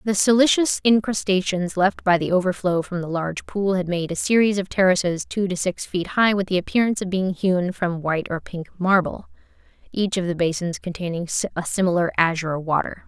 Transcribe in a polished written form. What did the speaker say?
The silicious incrustations left by the overflow from the large pool had made a series of terraces 2 to 6 feet high with the appearance of being hewn from white or pink marble, each of the basins containing a similar azure water.